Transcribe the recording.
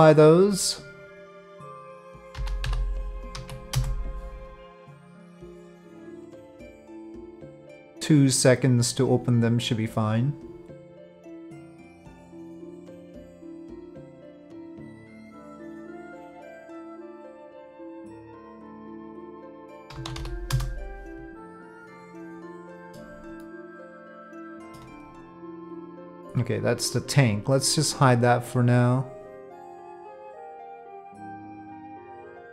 Buy those. Two seconds to open them should be fine. Okay, that's the tank. Let's just hide that for now.